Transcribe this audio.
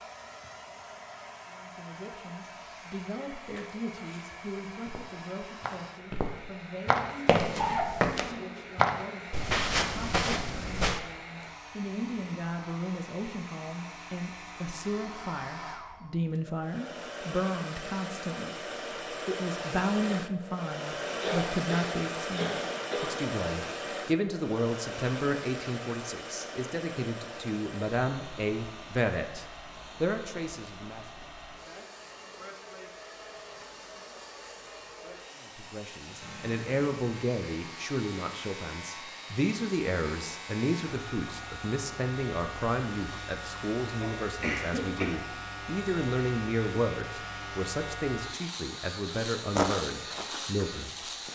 Ancient Egyptians developed their deities who interpret the growth of culture from vague which, like in the Indian god Varuna's ocean home, and Asura fire, demon fire, burned constantly. It was bound and confined, but could not be extinguished. Excuse me. Given to the world September 1846 is dedicated to Madame A. Verret. There are traces of mass progressions and an air of vulgarity, surely not Chopin's. These were the errors, and these were the fruits of misspending our prime youth at schools and universities as we do, either in learning mere words, or such things chiefly as were better unlearned, Milton.